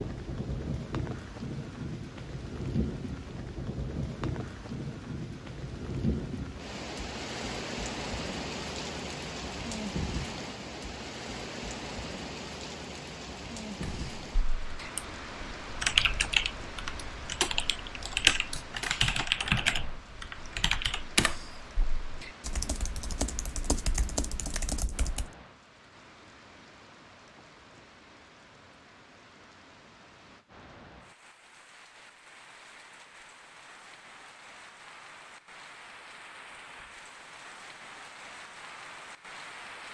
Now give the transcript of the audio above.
(no speech)